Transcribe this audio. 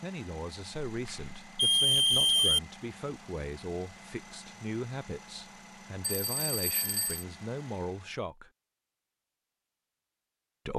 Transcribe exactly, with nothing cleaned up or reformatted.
Many laws are so recent that they have not grown to be folkways or fixed new habits, and their violation brings no moral shock.